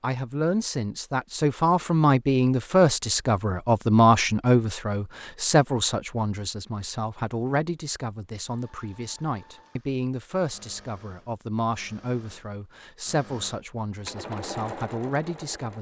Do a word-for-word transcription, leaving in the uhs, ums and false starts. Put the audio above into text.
I have learned since that so far from my being the first discoverer of the Martian overthrow, several such wanderers as myself had already discovered this on the previous night. Being the first discoverer of the Martian overthrow, several such wanderers as myself had already discovered